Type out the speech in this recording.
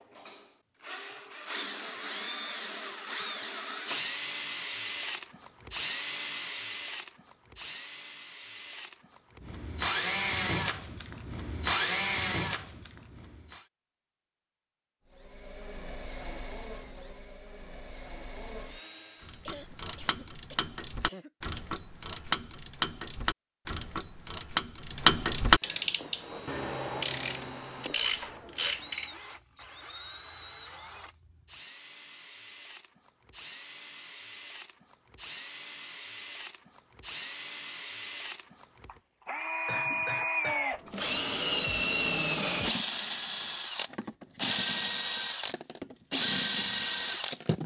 (no speech)